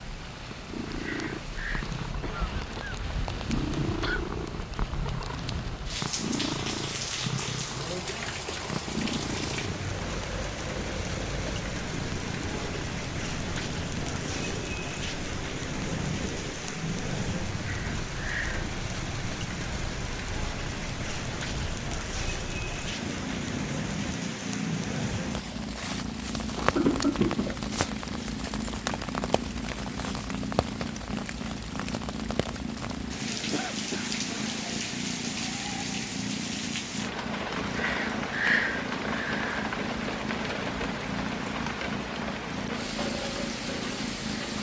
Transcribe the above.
(no speech)